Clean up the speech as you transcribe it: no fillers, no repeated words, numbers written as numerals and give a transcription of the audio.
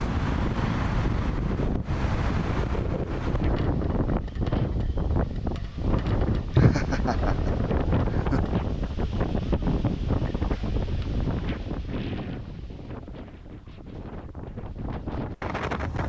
(no speech)